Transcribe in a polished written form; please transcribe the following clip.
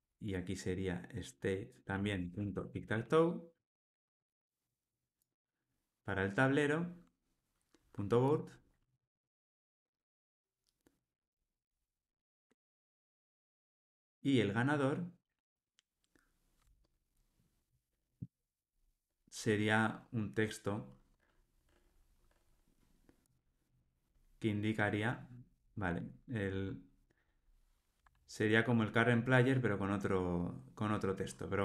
y aquí sería state también .tic-tac-toe para el tablero, .board, y el ganador sería un texto que indicaría, vale, sería como el current player pero con otro texto. Pero